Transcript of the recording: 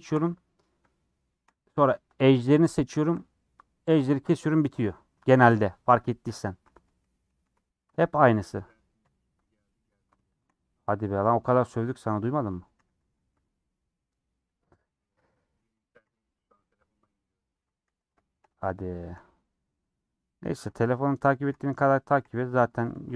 seçiyorum. Sonra ejderini seçiyorum. Ejderi kesiyorum, bitiyor. Genelde fark ettiysen. Hep aynısı. Hadi be lan, o kadar sövdük sana, duymadın mı? Hadi. Neyse, telefonu takip ettiğin kadar takip et. Zaten